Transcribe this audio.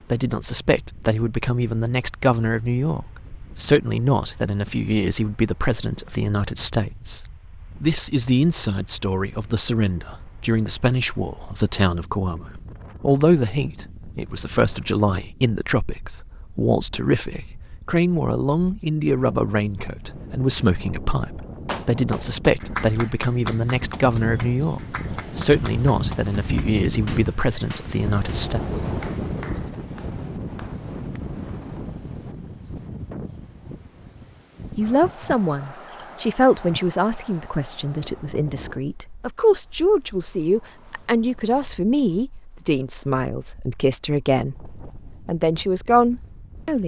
They did not suspect that he would become even the next governor of New York. Certainly not that in a few years he would be the President of the United States. This is the inside story of the surrender during the Spanish War of the town of Coamo. Although the heat, it was the 1st of July in the tropics, was terrific, Crane wore a long India rubber raincoat and was smoking a pipe. They did not suspect that he would become even the next governor of New York. Certainly not that in a few years he would be the President of the United States. You loved someone. She felt when she was asking the question that it was indiscreet. Of course George will see you, and you could ask for me. The Dean smiled and kissed her again. And then she was gone.